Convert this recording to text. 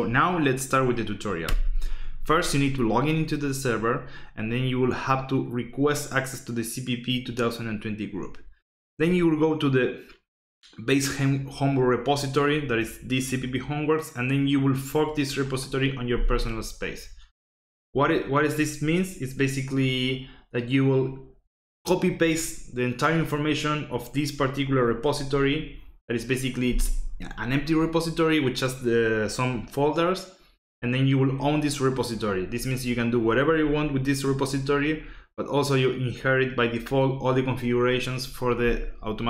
Now let's start with the tutorial. First, you need to log in into the server, and then you will have to request access to the CPP 2020 group. Then you will go to the base homeware repository, that is this CPP homeworks, and then you will fork this repository on your personal space. What does this mean? It's basically that you will copy paste the entire information of this particular repository. That is basically it's an empty repository with just some folders, and then you will own this repository. This means you can do whatever you want with this repository, but also you inherit by default all the configurations for the automatic